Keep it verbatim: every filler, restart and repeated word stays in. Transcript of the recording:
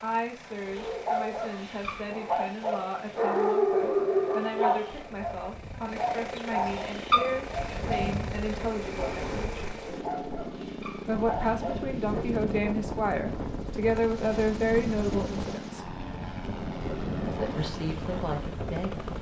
I, sirs, for my sins have studied canon law at Salamanca, and I rather prick myself, on expressing my mean in clear, plain, and intelligible language. Of what passed between Don Quixote and his squire, together with other very notable incidents. As it received the light of day.